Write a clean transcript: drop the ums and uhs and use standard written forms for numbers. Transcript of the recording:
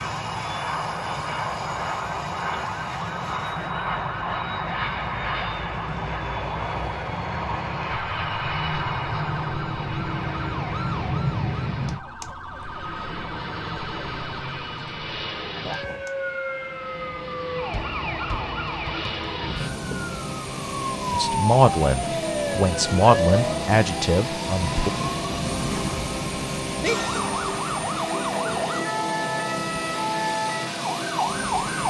Maudlin. Whence maudlin, adjective,